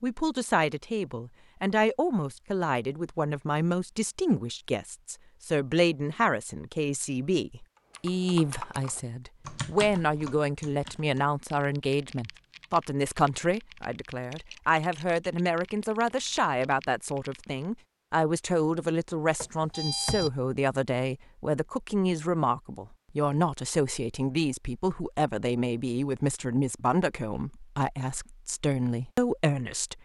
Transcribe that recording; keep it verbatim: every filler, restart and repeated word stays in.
We pulled aside a table, and I almost collided with one of my most distinguished guests, Sir Bladen Harrison, K C B. "Eve," I said, "when are you going to let me announce our engagement?" "Not in this country," I declared. "I have heard that Americans are rather shy about that sort of thing. I was told of a little restaurant in Soho the other day where the cooking is remarkable." "You're not associating these people, whoever they may be, with Mister and Miss Bundercombe?" I asked sternly. "Oh, Ernest,